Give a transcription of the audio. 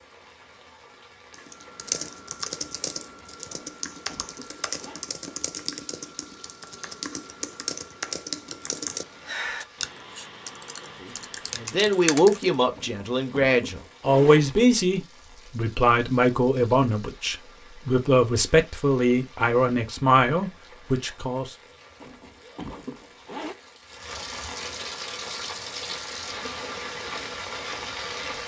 Then we woke him up gentle and gradual. "Always busy," replied Michael Ivanovich, with a respectfully ironic smile, which caused